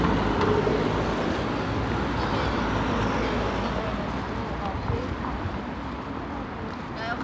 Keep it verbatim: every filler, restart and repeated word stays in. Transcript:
(no speech)